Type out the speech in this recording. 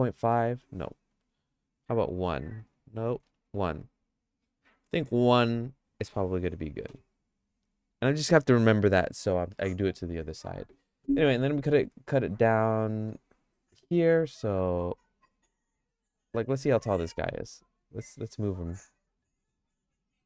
0.5? No. How about 1? Nope. 1. I think 1 is probably going to be good. And I just have to remember that, so I do it to the other side. Anyway, and then we cut it down here. So, like, let's see how tall this guy is. Let's move him.